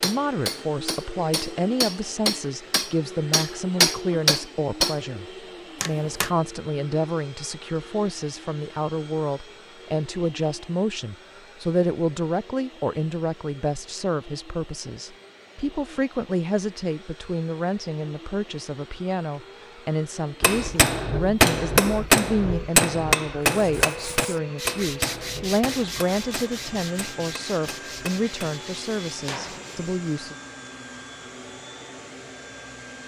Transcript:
Moderate force applied to any of the senses gives the maximum clearness or pleasure. Man is constantly endeavoring to secure forces from the outer world and to adjust motion so that it will directly or indirectly best serve his purposes. People frequently hesitate between the renting and the purchase of a piano, and in some cases, renting is the more convenient and desirable way of securing its use. Land was granted to the tenant or serf in return for services. Use